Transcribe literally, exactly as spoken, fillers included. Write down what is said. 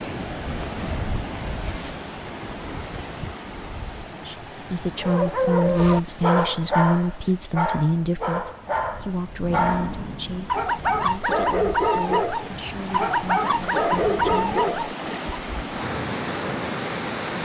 As the charm of fond words vanishes when one repeats them to the indifferent, he walked right on into the chase, back to the other player, and surely was going to pass the